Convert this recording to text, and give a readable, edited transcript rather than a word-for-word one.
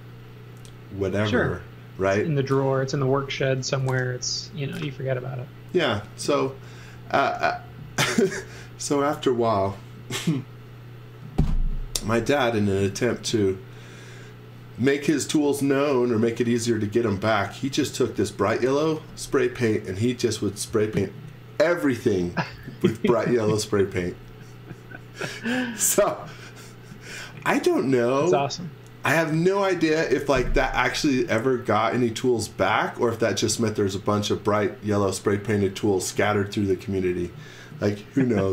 whatever, sure. Right? It's in the drawer. It's in the work shed somewhere. It's, you forget about it. Yeah. So, so after a while, my dad, in an attempt to make his tools known or make it easier to get them back, he just took this bright yellow spray paint and he just would spray paint everything with bright yellow spray paint. So I don't know. That's awesome. I have no idea if that actually ever got any tools back, or if that just meant there's a bunch of bright yellow spray painted tools scattered through the community. Who knows?